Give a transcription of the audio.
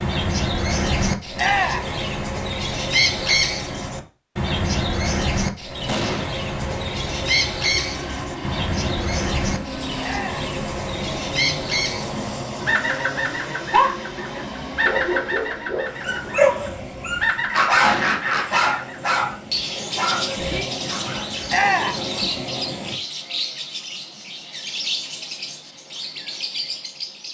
(no speech)